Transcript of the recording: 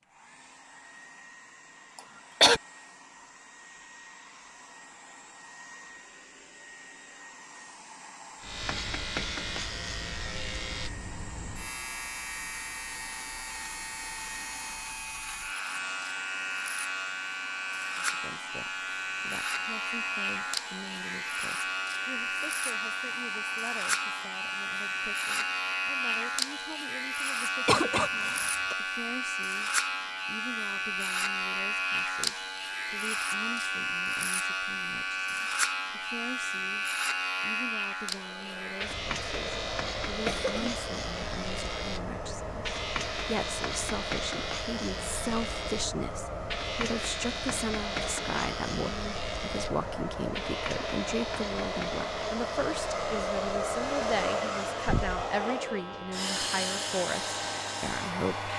Your sister has sent you this letter, she said, and then hugged quickly. Oh, Mother, can you tell me anything of the situation? The Pharisees, even while devouring widows' houses, believed honestly in their own supreme righteousness. The Pharisees, even while devouring widows' houses, believed honestly in their own supreme righteousness. Yet so selfishness would have struck the sun out of the sky that morning if his walking king, if he could, and draped the world in blood. And the first was that in a single day he must cut down every tree in an entire forest. Yeah, I hope